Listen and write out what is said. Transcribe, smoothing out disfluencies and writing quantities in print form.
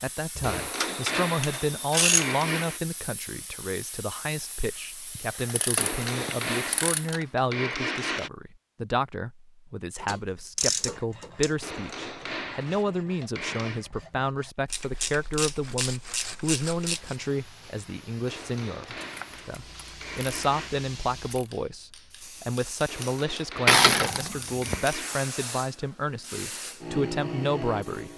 At that time, Nostromo had been already long enough in the country to raise to the highest pitch Captain Mitchell's opinion of the extraordinary value of his discovery. The doctor, with his habit of skeptical, bitter speech, had no other means of showing his profound respect for the character of the woman who was known in the country as the English Signora. In a soft and implacable voice, and with such malicious glances that Mr. Gould's best friends advised him earnestly to attempt no bribery,